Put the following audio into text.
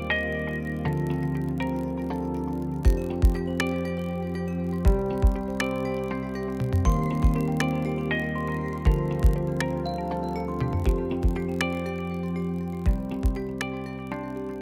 (no speech)